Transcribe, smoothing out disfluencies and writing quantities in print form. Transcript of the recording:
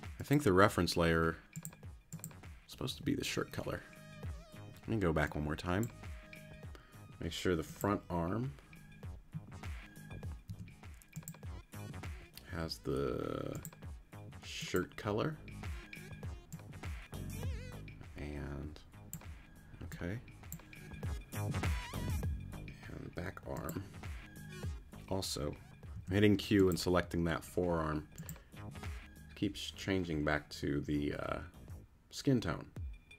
I think the reference layer is supposed to be the shirt color. Let me go back one more time. Make sure the front arm has the shirt color. And, okay. And back arm. Also, I'm hitting Q and selecting that forearm. Keeps changing back to the skin tone.